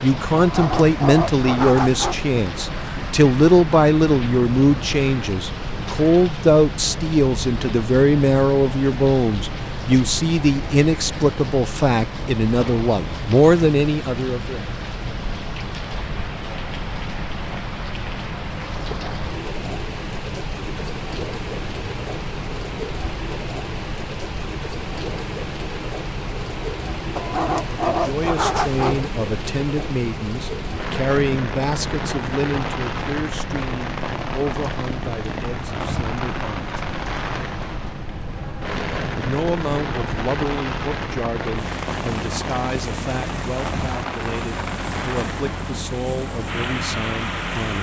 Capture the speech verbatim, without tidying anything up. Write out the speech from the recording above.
You contemplate mentally your mischance, till little by little your mood changes. Cold doubt steals into the very marrow of your bones. You see the inexplicable fact in another light, more than any other event. Train of attendant maidens carrying baskets of linen to a clear stream overhung by the heads of slender pines. No amount of lubberly book jargon can disguise a fact well calculated to afflict the soul of every sound planet.